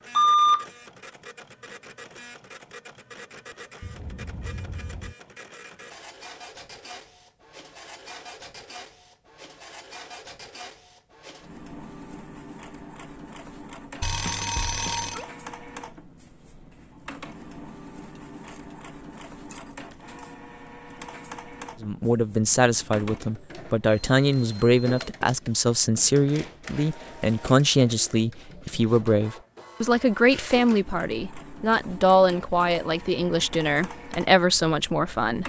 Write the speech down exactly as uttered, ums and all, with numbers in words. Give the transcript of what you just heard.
would have been satisfied with him, but D'Artagnan was brave enough to ask himself sincerely and conscientiously if he were brave. It was like a great family party, not dull and quiet like the English dinner, and ever so much more fun.